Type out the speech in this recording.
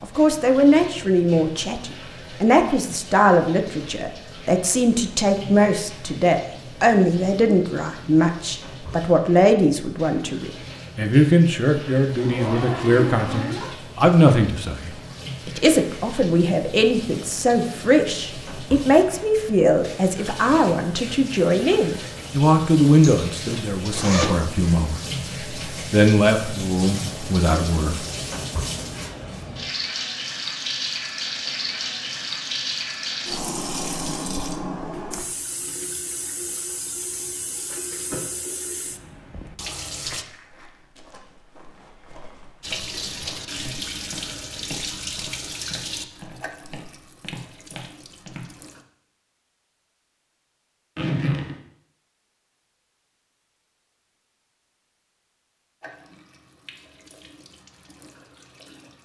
Of course, they were naturally more chatty, and that was the style of literature that seemed to take most today. Only they didn't write much, but what ladies would want to read. If you can shirk your duties with a clear conscience, I've nothing to say. It isn't often we have anything so fresh. It makes me feel as if I wanted to join in. He walked to the window and stood there whistling for a few moments, then left the room without a word.